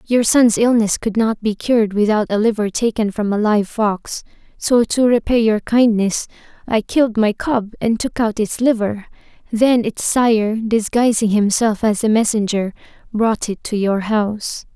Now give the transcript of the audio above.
Your son's illness could not be cured without a liver taken from a live fox. So to repay your kindness, I killed my cub and took out its liver. Then its sire, disguising himself as a messenger, brought it to your house.